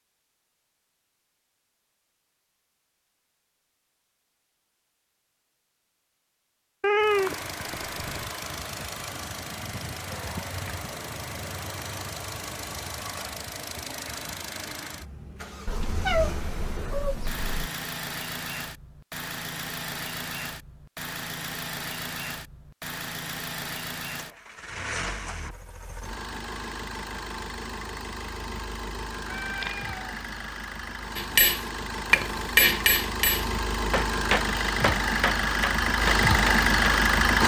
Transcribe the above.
(no speech)